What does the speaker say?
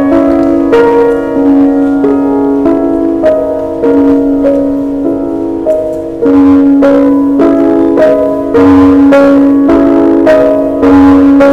(no speech)